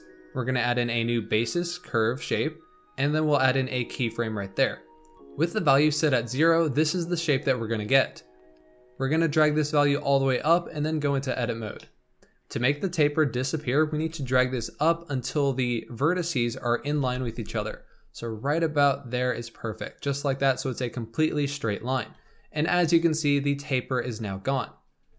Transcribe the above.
We're going to add in a new basis curve shape, and then we'll add in a keyframe right there. With the value set at 0, this is the shape that we're going to get. We're going to drag this value all the way up and then go into edit mode. To make the taper disappear, we need to drag this up until the vertices are in line with each other. So right about there is perfect, just like that, so it's a completely straight line. And as you can see, the taper is now gone.